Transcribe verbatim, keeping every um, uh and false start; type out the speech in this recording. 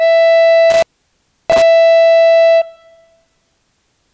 (no speech)